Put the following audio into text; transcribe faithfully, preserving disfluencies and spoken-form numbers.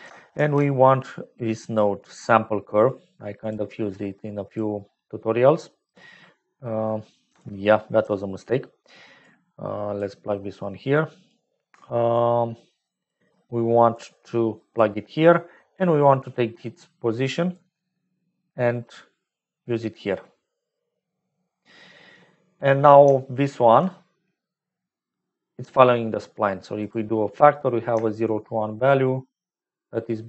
And we want this node sample curve. I kind of used it in a few tutorials. Uh, yeah, that was a mistake. Uh, let's plug this one here. Um, we want to plug it here, and we want to take its position and use it here. And now this one, it's following the spline. So if we do a factor, we have a zero to one value that is